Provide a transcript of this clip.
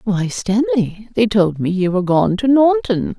"Why, Stanley, they told me you were gone to Naunton."